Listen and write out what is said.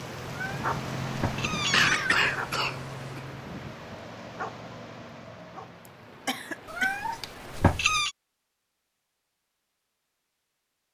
(no speech)